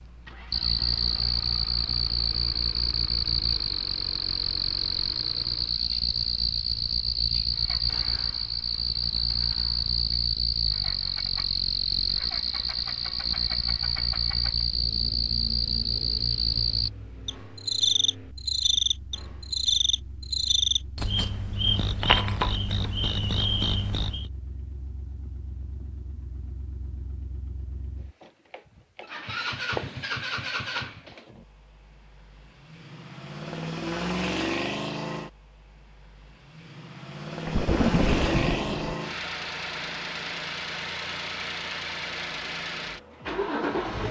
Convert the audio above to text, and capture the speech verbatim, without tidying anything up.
(no speech)